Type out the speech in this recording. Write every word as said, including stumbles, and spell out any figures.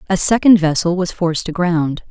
A second vessel was forced to ground.